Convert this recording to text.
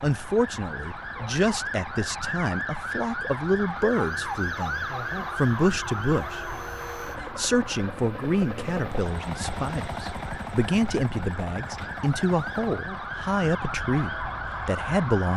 Unfortunately, just at this time, a flock of little birds flew by, from bush to bush, searching for green caterpillars and spiders, began to empty the bags into a hole high up a tree that had belonged